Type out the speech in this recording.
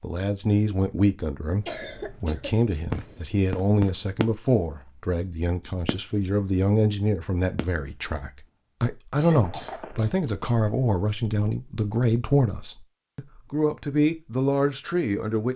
The lad's knees went weak under him when it came to him that he had only a second before dragged the unconscious figure of the young engineer from that very track. I don't know, but I think it's a car of ore rushing down the grade toward us. It grew up to be the large tree under which